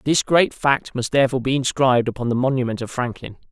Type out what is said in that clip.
This great fact must therefore be inscribed upon the monument of Franklin.